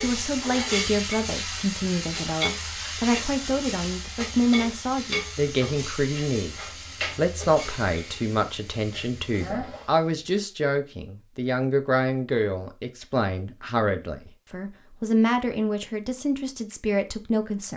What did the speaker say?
"You were so like your dear brother," continued Isabella, "that I quite doted on you the first moment I saw you." "They're getting pretty near. Let's not pay too much attention to them. I was just joking," the younger Graham girl explained hurriedly. Was a matter in which her disinterested spirit took no concern.